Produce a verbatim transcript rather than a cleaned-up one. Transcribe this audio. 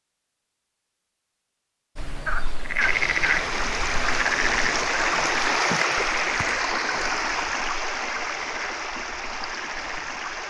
(no speech)